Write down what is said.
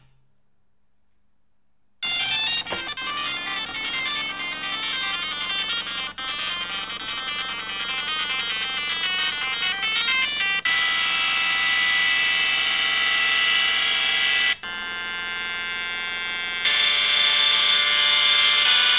(no speech)